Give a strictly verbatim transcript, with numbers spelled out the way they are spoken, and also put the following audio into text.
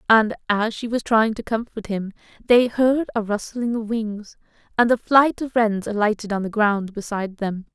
And as she was trying to comfort him, they heard a rustling of wings, and a flight of wrens alighted on the ground beside them.